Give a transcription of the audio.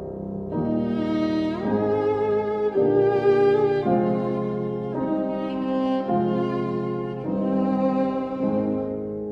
(no speech)